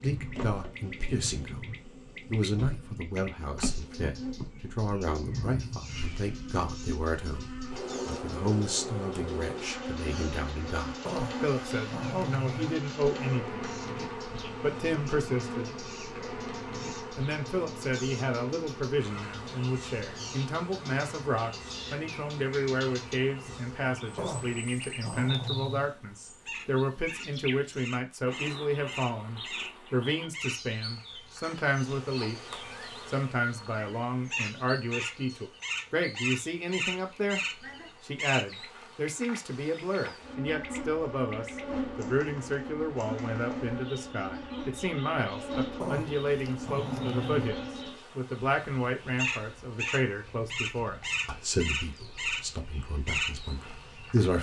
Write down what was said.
Bleak, dark, and piercing cold. It was a night for the well house and Claire to draw around the bright fire and thank God they were at home. Like an homeless, starving wretch to lay him down and die. Oh, Philip said, oh no, he didn't owe anything. But Tim persisted. And then Philip said he had a little provision and would share. In tumbled mass of rocks, honeycombed everywhere with caves and passages leading into impenetrable darkness, there were pits into which we might so easily have fallen, ravines to span, sometimes with a leap, sometimes by a long and arduous detour. Greg, do you see anything up there? She added, there seems to be a blur, and yet still above us, the brooding circular wall went up into the sky. It seemed miles up the undulating slopes of the foothills, with the black and white ramparts of the crater close before us. Said the people, stopping to unpack his bundle. These are